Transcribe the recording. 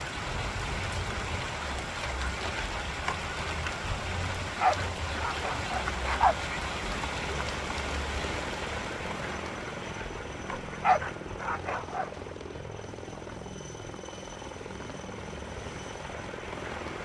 (no speech)